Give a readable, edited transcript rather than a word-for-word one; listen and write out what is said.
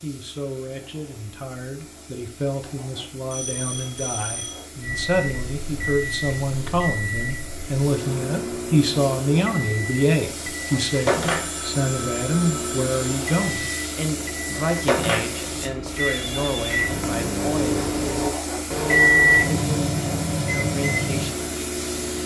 He was so wretched and tired that he felt he must lie down and die. And suddenly he heard someone calling him, and looking up, he saw Neani, the ape. He said, "Son of Adam, where are you going?" In Viking Age and Story of Norway by Boyd.